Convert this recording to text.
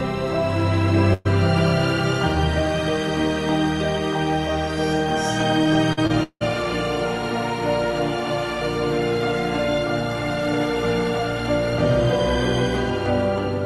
(no speech)